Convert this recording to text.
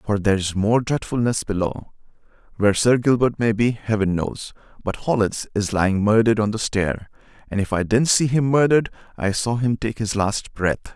for there is more dreadfulness below. Where Sir Gilbert may be, heaven knows, but Hollins is lying murdered on the stair, and if I didn't see him murdered, I saw him take his last breath.